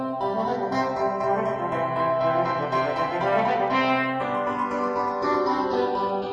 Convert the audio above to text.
(no speech)